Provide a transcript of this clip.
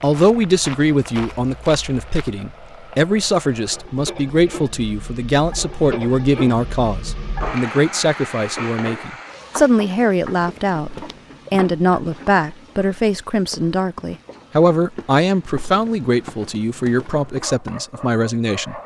Although we disagree with you on the question of picketing, every suffragist must be grateful to you for the gallant support you are giving our cause and the great sacrifice you are making. Suddenly Harriet laughed out. Anne did not look back, but her face crimsoned darkly. However, I am profoundly grateful to you for your prompt acceptance of my resignation.